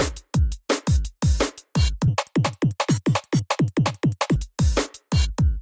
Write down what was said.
(no speech)